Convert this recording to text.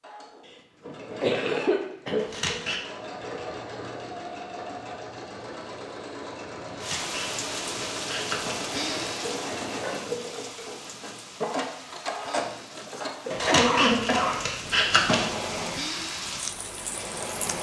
(no speech)